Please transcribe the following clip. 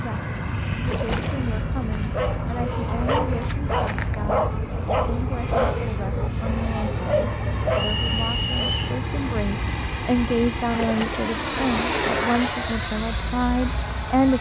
Exactly. The days they were coming, and I can only wish and hope that it seems like we shall rest on our own arms, gather flocks in a close embrace, and gaze down on a sort of strength, at once of maternal pride and of